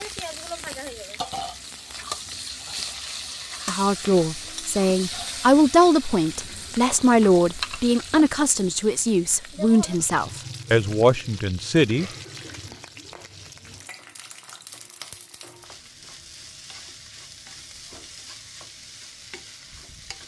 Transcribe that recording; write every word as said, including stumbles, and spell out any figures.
A hard draw, saying, "I will dull the point, lest my lord, being unaccustomed to its use, wound himself." As Washington City,